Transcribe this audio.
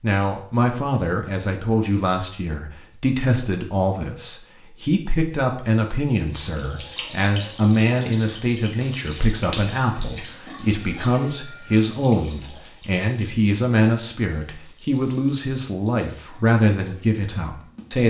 Now, my father, as I told you last year, detested all this. He picked up an opinion, sir, as a man in a state of nature picks up an apple. It becomes his own, and if he is a man of spirit, he would lose his life rather than give it up. Say